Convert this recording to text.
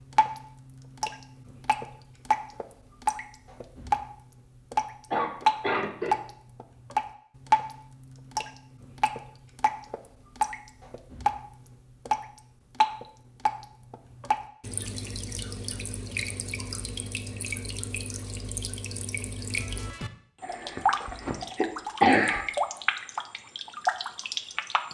(no speech)